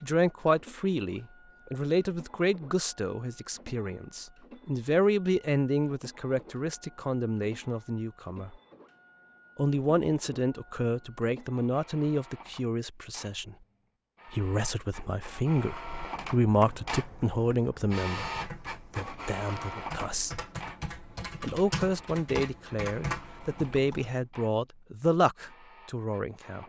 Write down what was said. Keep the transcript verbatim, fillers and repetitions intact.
drank quite freely, and related with great gusto his experience, invariably ending with his characteristic condemnation of the newcomer. Only one incident occurred to break the monotony of the curious procession. "He wrestled with my finger," he remarked to Tipton, holding up the member. "The damned little cuss." And Oakhurst one day declared that the baby had brought "the luck" to Roaring Camp.